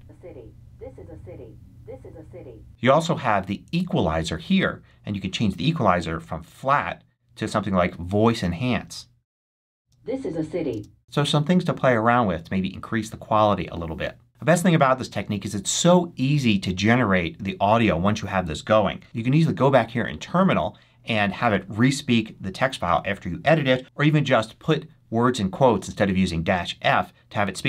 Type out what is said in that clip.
A city. This is a city. This is a city. You also have the equalizer here, and you can change the equalizer from flat to something like voice enhance. This is a city. So some things to play around with to maybe increase the quality a little bit. The best thing about this technique is it's so easy to generate the audio once you have this going. You can easily go back here in Terminal and have it re-speak the text file after you edit it, or even just put words in quotes instead of using -F to have it speak